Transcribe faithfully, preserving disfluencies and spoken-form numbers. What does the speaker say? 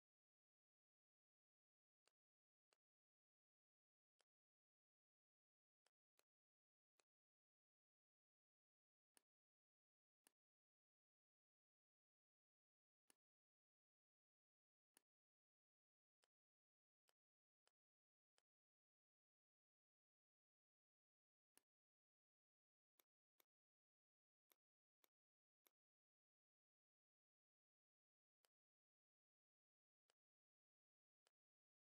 (no speech)